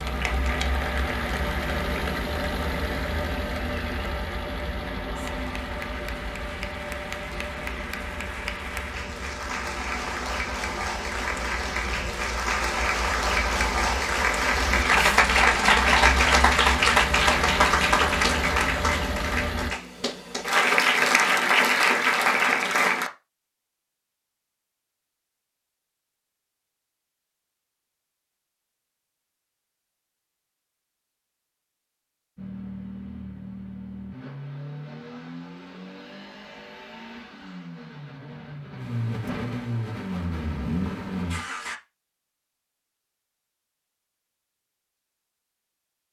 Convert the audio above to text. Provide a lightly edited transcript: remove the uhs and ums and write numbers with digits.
(no speech)